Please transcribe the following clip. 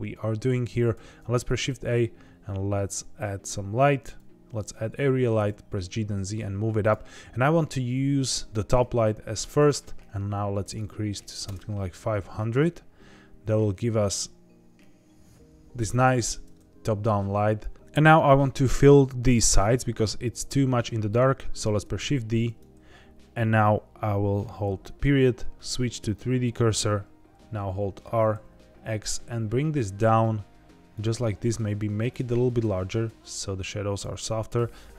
we are doing here. And let's press Shift A and let's add some light. Let's add area light, press G then Z and move it up. And I want to use the top light as first. And now let's increase to something like 500. That will give us this nice top-down light. And now I want to fill these sides because it's too much in the dark. So let's press Shift D. And now I will hold period, switch to 3D cursor. Now hold R, X and bring this down just like this. Maybe make it a little bit larger so the shadows are softer.